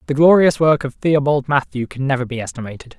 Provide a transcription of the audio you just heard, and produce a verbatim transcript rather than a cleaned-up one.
The glorious work of Theobald Matthew can never be estimated.